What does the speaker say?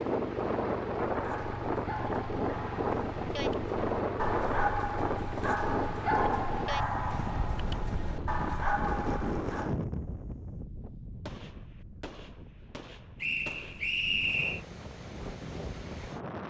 (no speech)